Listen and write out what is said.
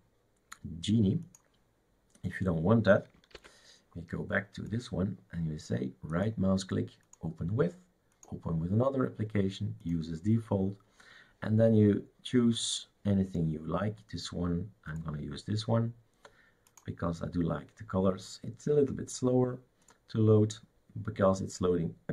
Genie. If you don't want that, you go back to this one and you say right mouse click, open with another application, use as default, and then you choose anything you like. This one, I'm going to use this one because I do like the colors. It's a little bit slower to load because it's loading